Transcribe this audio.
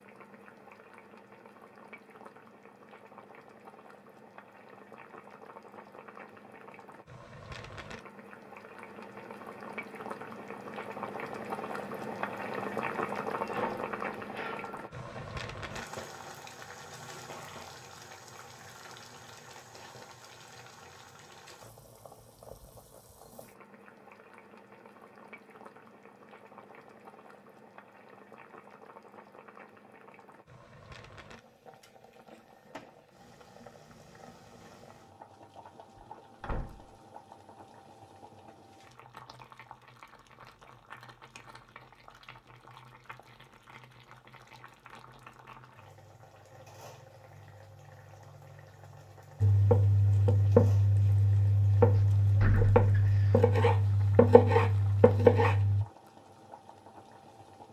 (no speech)